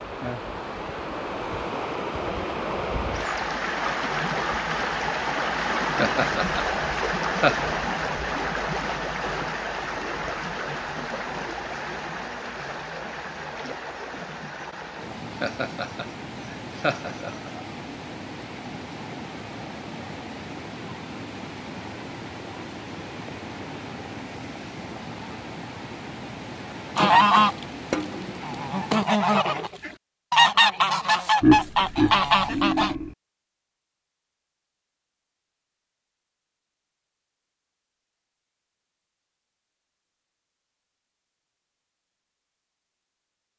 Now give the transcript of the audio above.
(no speech)